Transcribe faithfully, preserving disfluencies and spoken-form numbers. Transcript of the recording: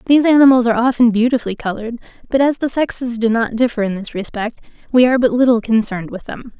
These animals are often beautifully colored, but as the sexes do not differ in this respect, we are but little concerned with them.